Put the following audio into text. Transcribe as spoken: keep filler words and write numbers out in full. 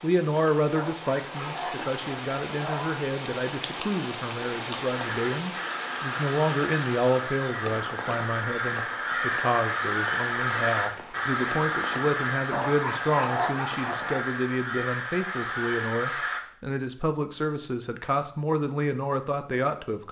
Leonora rather dislikes me, because she has got it into her head that I disapprove of her marriage with Rodney Bayham. It is no longer in the Olive Hills that I shall find my heaven, because there is only hell. To the point that she let him have it good and strong as soon as she discovered that he had been unfaithful to Leonora, and that his public services had cost more than Leonora thought they ought to have